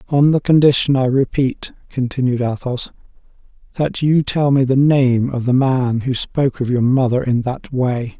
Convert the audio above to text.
"On the condition, I repeat," continued Athos, "that you tell me the name of the man who spoke of your mother in that way."